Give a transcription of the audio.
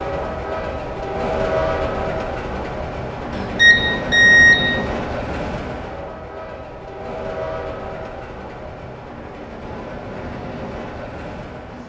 (no speech)